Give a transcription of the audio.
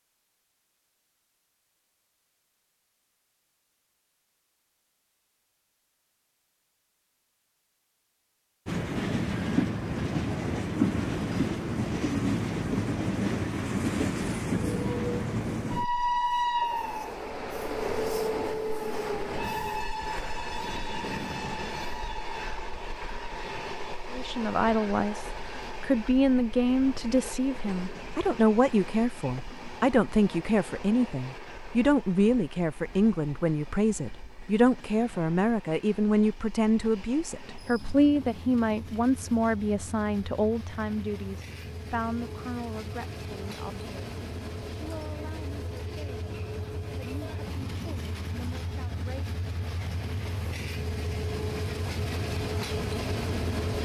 Of Edelweiss could be in the game to deceive him. I don't know what you care for. I don't think you care for anything. You don't really care for England when you praise it. You don't care for America even when you pretend to abuse it. Her plea that he might once more be assigned to old-time duties found the Colonel regretful and obdurate.